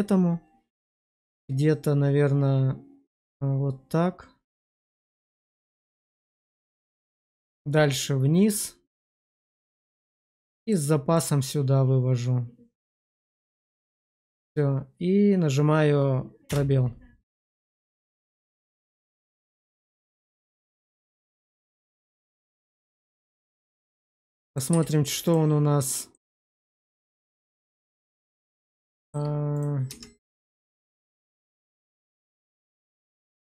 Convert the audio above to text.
Поэтому где-то, наверное, вот так. Дальше вниз. И с запасом сюда вывожу. Все. И нажимаю пробел. Посмотрим, что он у нас.